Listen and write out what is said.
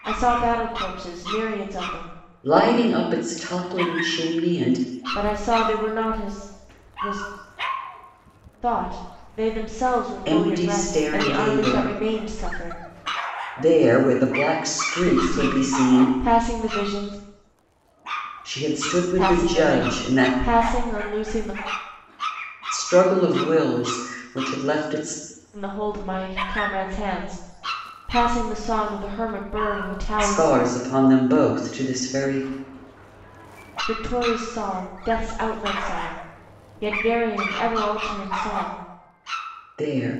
I saw battle corpses, myriads of them, lighting up its toppling chimney, but I saw they were not his thought. They themselves were empty, staring, and the armies that remained suffered. There, where the black streaks could be seen, passing the visions, she had stood with the judge in that passing or losing the struggle of wills which had left its in the hold of my comrade's hands, passing the song of the hermit burning with towers, scars upon them both to this very victorious song, death's outlet song, yet varying ever alternate song. There,